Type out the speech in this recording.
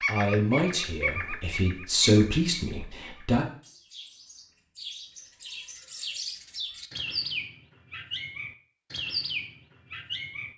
I might hear, if it so pleased me, that...